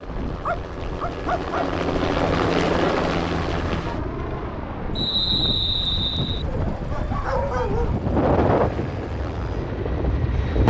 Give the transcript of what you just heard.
(no speech)